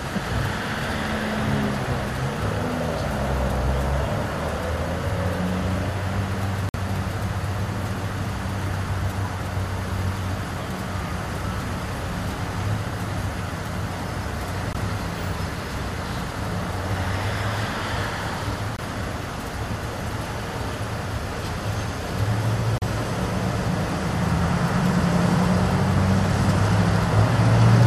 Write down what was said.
(no speech)